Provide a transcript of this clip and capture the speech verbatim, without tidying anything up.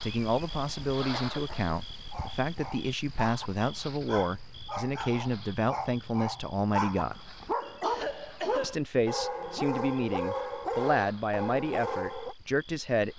Taking all the possibilities into account, the fact that the issue passed without civil war is an occasion of devout thankfulness to Almighty God. Face and Face seemed to be meeting. The lad, by a mighty effort, jerked his head